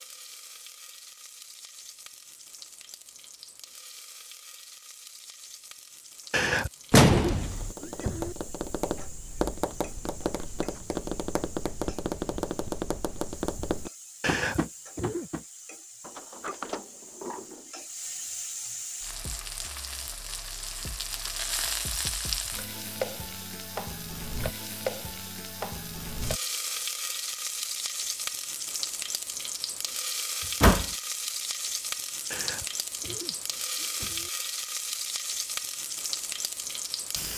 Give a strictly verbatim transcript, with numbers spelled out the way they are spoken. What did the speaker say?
(no speech)